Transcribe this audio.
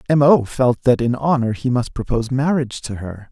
M.O. felt that in honor he must propose marriage to her.